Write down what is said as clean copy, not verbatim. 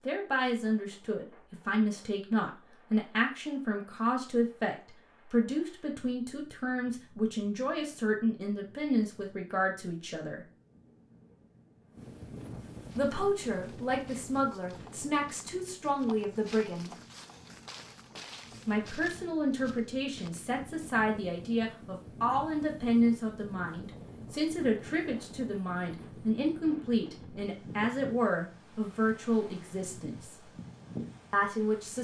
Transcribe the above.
Thereby is understood, if I mistake not, an action from cause to effect, produced between two terms which enjoy a certain independence with regard to each other. The poacher, like the smuggler, smacks too strongly of the brigand. My personal interpretation sets aside the idea of all independence of the mind, since it attributes to the mind an incomplete and, as it were, a virtual existence. That in which